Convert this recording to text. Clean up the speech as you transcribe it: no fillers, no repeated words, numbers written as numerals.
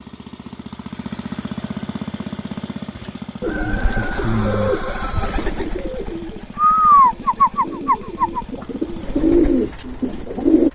(no speech)